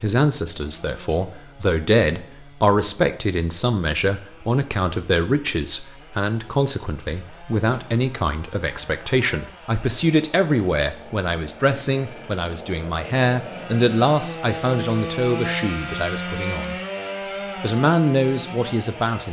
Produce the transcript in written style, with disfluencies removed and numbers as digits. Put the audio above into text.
His ancestors, therefore, though dead, are respected in some measure on account of their riches, and consequently without any kind of expectation. I pursued it everywhere, when I was dressing, when I was doing my hair, and at last I found it on the toe of a shoe that I was putting on. But a man knows what he is about in